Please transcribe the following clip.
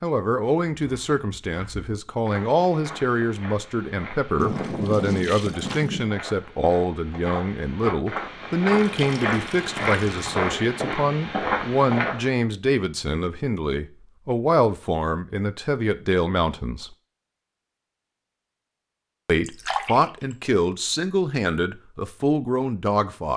However, owing to the circumstance of his calling all his terriers Mustard and Pepper, without any other distinction except old and young and little, the name came to be fixed by his associates upon one James Davidson of Hindley, a wild farm in the Teviotdale Mountains. Fought and killed single-handed a full-grown dog fox.